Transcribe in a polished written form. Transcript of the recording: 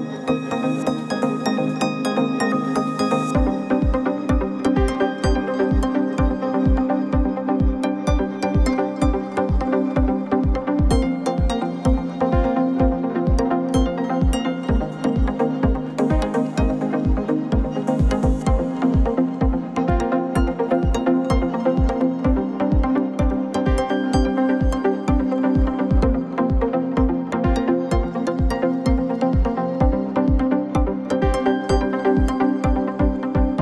(no speech)